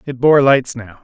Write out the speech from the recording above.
It bore lights now.